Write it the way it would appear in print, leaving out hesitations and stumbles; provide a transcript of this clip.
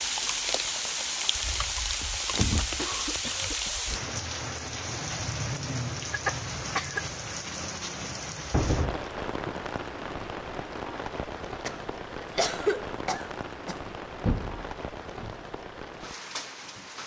(no speech)